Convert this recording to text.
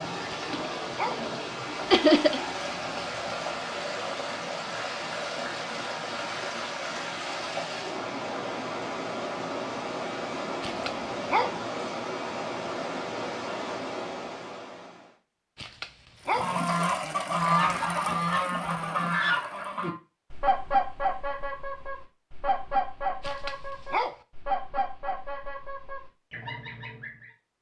(no speech)